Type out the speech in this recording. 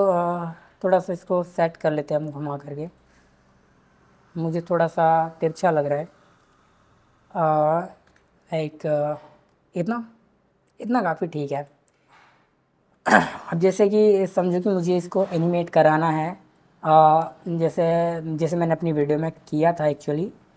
थोड़ा सा इसको सेट कर लेते हैं हम घुमा करके। मुझे थोड़ा सा तिरछा लग रहा है, इतना काफ़ी ठीक है। अब जैसे कि समझो कि मुझे इसको एनिमेट कराना है, जैसे मैंने अपनी वीडियो में किया था एक्चुअली,